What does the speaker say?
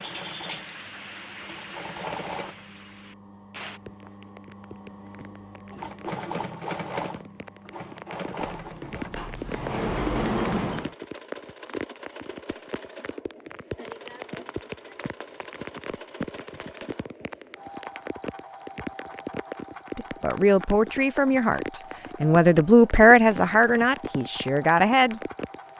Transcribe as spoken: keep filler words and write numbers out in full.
But real poetry from your heart. And whether the blue parrot has a heart or not, he's sure got a head.